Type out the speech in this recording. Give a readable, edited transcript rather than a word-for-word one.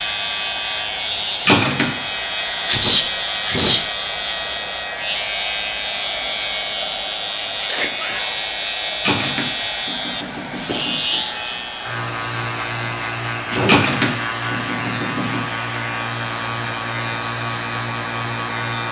(no speech)